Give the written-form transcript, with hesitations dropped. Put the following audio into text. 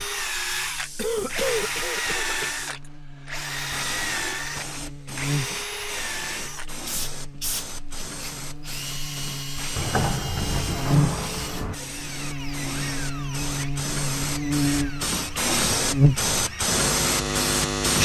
(no speech)